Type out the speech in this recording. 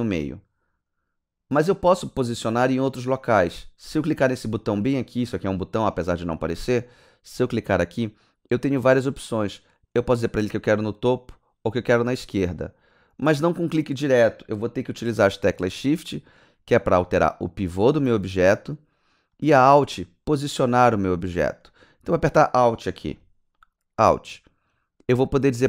no meio. Mas eu posso posicionar em outros locais. Se eu clicar nesse botão bem aqui, isso aqui é um botão, apesar de não parecer, se eu clicar aqui, eu tenho várias opções. Eu posso dizer para ele que eu quero no topo ou que eu quero na esquerda. Mas não com clique direto. Eu vou ter que utilizar as teclas Shift, que é para alterar o pivô do meu objeto, e a Alt, posicionar o meu objeto. Então, eu vou apertar Alt aqui. Alt. Eu vou poder dizer